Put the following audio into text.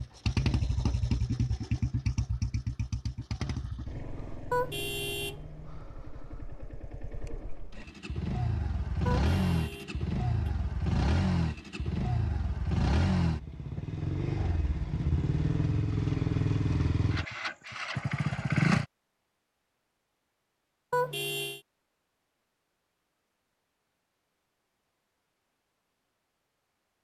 (no speech)